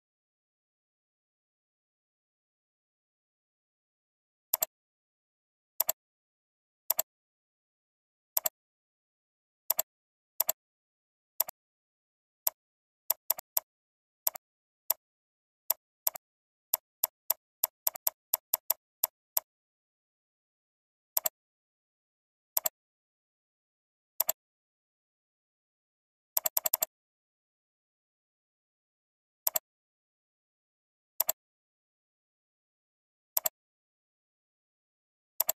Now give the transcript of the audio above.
(no speech)